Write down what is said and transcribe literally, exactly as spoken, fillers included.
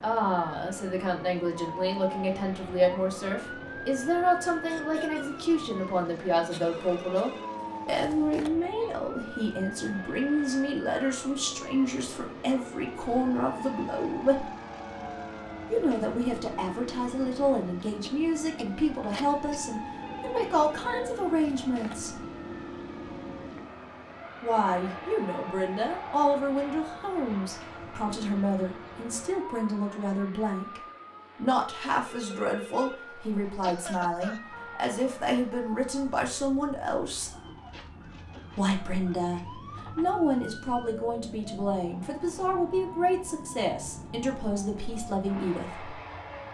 Ah, said the Count negligently, looking attentively at Morcerf. Is there not something like an execution upon the Piazza del Popolo? Every mail, he answered, brings me letters from strangers from every corner of the globe. You know that we have to advertise a little and engage music and people to help us, and we make all kinds of arrangements. Why, you know Brenda, Oliver Wendell Holmes, prompted her mother, and still Brenda looked rather blank. Not half as dreadful, he replied, smiling, as if they had been written by someone else. Why, Brenda, no one is probably going to be to blame, for the bazaar will be a great success, interposed the peace-loving Edith.